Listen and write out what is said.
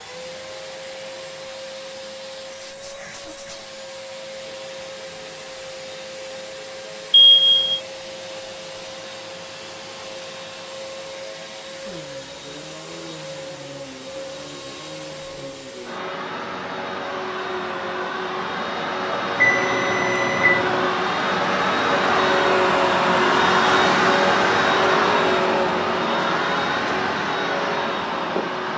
(no speech)